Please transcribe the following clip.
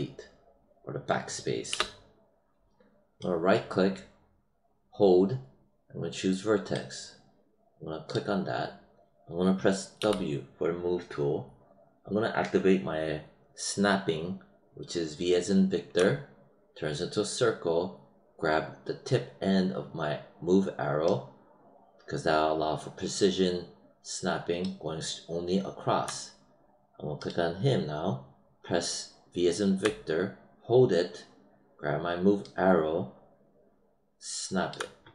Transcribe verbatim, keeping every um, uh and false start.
or the backspace. I'm going to right click, hold, I'm going to choose vertex. I'm going to click on that. I'm going to press W for the move tool. I'm going to activate my snapping, which is V as in Victor, turns into a circle, grab the tip end of my move arrow, because that will allow for precision snapping going only across. I'm going to click on him now, press V as in Victor, hold it, grab my move arrow, snap it.